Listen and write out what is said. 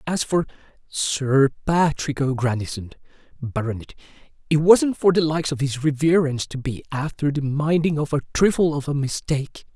As for Sir Patrick O'Grandison, Baronet, it wasn't for the likes of his reverence to be after the minding of a trifle of a mistake.